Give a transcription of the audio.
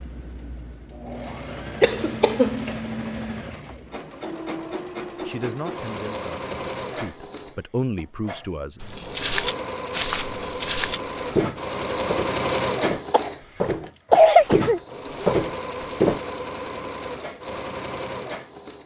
She does not convince us of its truth, but only proves to us